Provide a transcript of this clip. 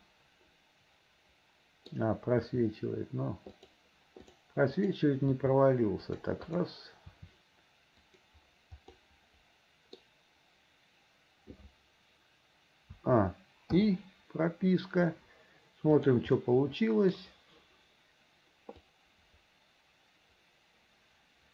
Просвечивает, но просвечивает, не провалился. Так, раз. И прописка. Смотрим, что получилось.